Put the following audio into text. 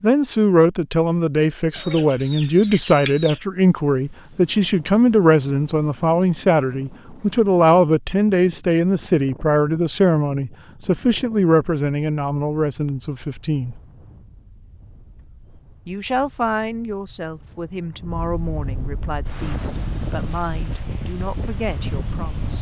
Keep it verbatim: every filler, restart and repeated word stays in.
Then Sue wrote to tell him the day fixed for the wedding, and Jude decided, after inquiry, that she should come into residence on the following Saturday, which would allow of a ten days' stay in the city prior to the ceremony, sufficiently representing a nominal residence of fifteen. "You shall find yourself with him tomorrow morning," replied the beast; "but mind, do not forget your promise."